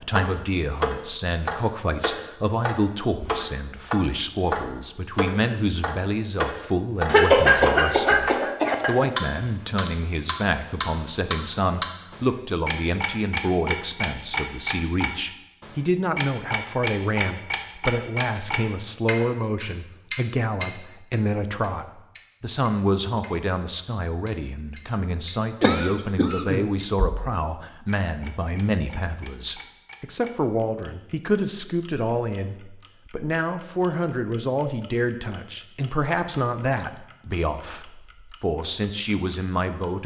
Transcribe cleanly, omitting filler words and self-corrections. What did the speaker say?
a time of deer hunts and cockfights, of idle talks and foolish squabbles between men whose bellies are full and weapons are rusty. The white man, turning his back upon the setting sun, looked along the empty and broad expanse of the sea reach. He did not note how far they ran, but at last came a slower motion, a gallop, and then a trot. The sun was halfway down the sky already, and coming in sight in the opening of the bay, we saw a prow manned by many paddlers. Except for Waldron, he could have scooped it all in, but now 400 was all he dared touch, and perhaps not that. Be off, for since she was in my boat